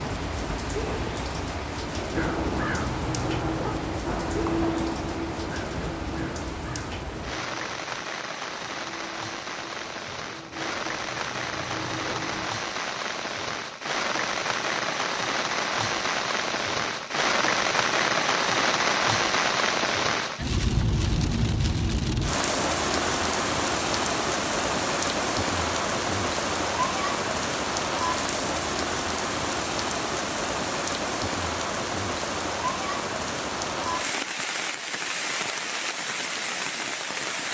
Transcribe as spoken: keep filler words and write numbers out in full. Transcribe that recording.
(no speech)